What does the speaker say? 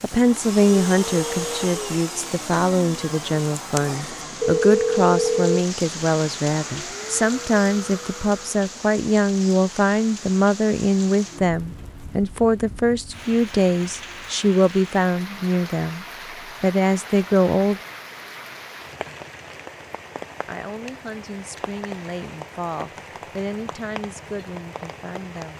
A Pennsylvania hunter contributes the following to the general fund. A good cross for mink as well as rabbit. Sometimes, if the pups are quite young, you will find the mother in with them, and for the first few days she will be found near them. But as they grow old, I only hunt in spring and late in fall, but any time is good when you can find them.